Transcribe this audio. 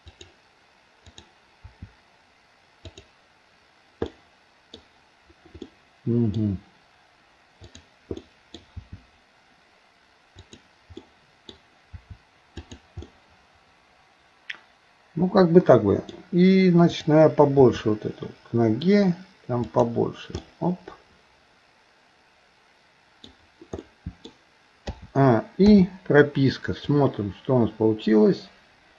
Ну, как бы так бы. И начинаю побольше вот эту к ноге, прям побольше. Оп. И прописка. Смотрим, что у нас получилось.